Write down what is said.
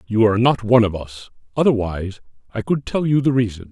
You are not one of us. Otherwise, I could tell you the reason.